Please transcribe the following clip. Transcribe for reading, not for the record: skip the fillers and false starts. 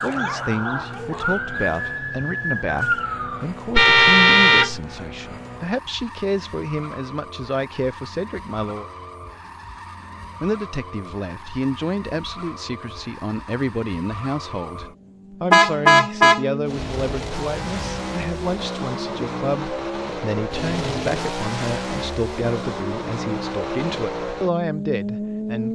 All these things were talked about and written about and caused a tremendous sensation. Perhaps she cares for him as much as I care for Cedric, my lord. When the detective left, he enjoined absolute secrecy on everybody in the household. "I'm sorry," said the other with elaborate politeness. "I have lunched once at your club." Then he turned his back upon her and stalked out of the room as he had stalked into it. "Well, I am dead, and